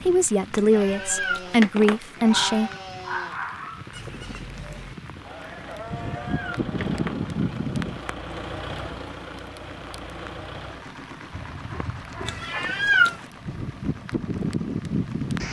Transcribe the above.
He was yet delirious, and grief and shame.